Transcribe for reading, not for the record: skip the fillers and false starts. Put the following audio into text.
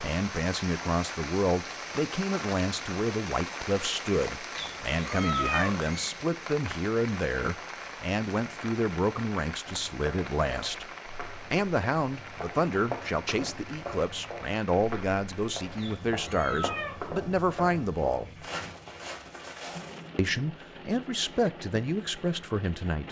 and passing across the world, they came at last to where the White Cliffs stood, and coming behind them split them here and there, and went through their broken ranks to split at last. And the Hound, the Thunder, shall chase the eclipse, and all the gods go seeking with their stars, but never find the ball. And respect that you expressed for him tonight.